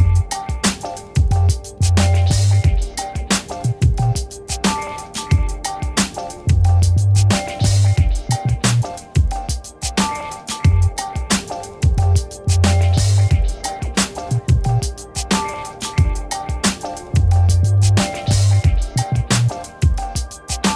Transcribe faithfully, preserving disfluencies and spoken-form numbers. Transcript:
(no speech)